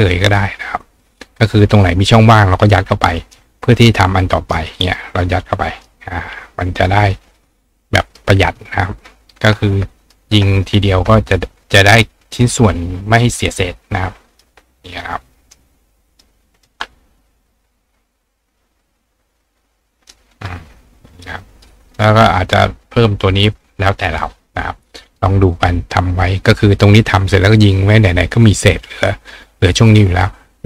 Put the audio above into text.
เลยก็ได้นะครับก็คือตรงไหนมีช่องว่างเราก็ยัดเข้าไปเพื่อที่ทำอันต่อไปเนี่ยเรายัดเข้าไปมันจะได้แบบประหยัดนะครับก็คือยิงทีเดียวก็จะได้ชิ้นส่วนไม่ให้เสียเศษนะครับนี่ครับแล้วก็อาจจะเพิ่มตัวนี้แล้วแต่เรานะครับลองดูกันทำไว้ก็คือตรงนี้ทำเสร็จแล้วก็ยิงไว้ไหนๆก็มีเศษเหลือช่วงนี้อยู่แล้ว